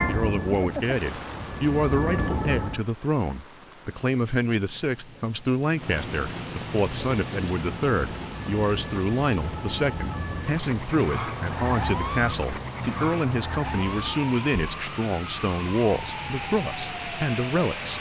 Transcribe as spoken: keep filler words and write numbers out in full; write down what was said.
the Earl of Warwick added, "You are the rightful heir to the throne. The claim of Henry the Sixth comes through Lancaster, the fourth son of Edward the Third, yours through Lionel the Second. Passing through it, and on to the castle, the Earl and his company were soon within its strong stone walls, the cross, and the relics.